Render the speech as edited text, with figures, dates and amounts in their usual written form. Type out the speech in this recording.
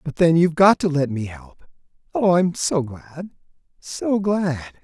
But then you've got to let me help. Oh, I'm so glad. So glad.